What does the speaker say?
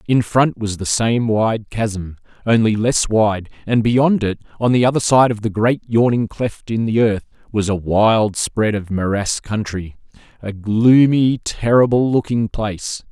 In front was the same wide chasm, only less wide, and beyond it, on the other side of the great yawning cleft in the earth, was a wild spread of morass country, a gloomy, terrible-looking place.